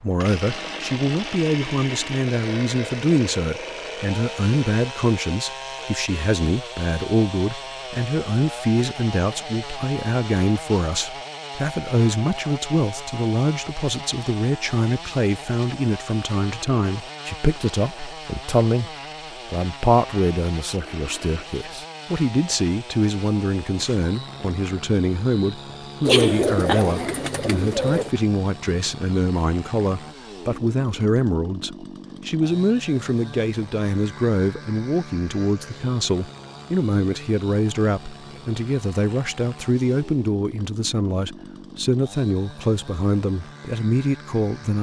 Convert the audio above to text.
Moreover, she will not be able to understand our reason for doing so, and her own bad conscience, if she has any, bad or good, and her own fears and doubts will play our game for us. Baffin owes much of its wealth to the large deposits of the rare china clay found in it from time to time. She picked it up and turning, ran part-way down the circular staircase. What he did see, to his wonder and concern, on his returning homeward, was Lady Arabella, in her tight-fitting white dress and ermine collar, but without her emeralds. She was emerging from the gate of Diana's Grove and walking towards the castle. In a moment he had raised her up, and together they rushed out through the open door into the sunlight, Sir Nathaniel close behind them. At immediate call, the